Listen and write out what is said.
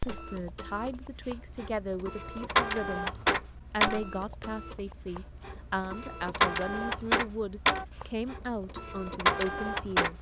sister tied the twigs together with a piece of ribbon, and they got past safely, and, after running through the wood, came out onto the open field.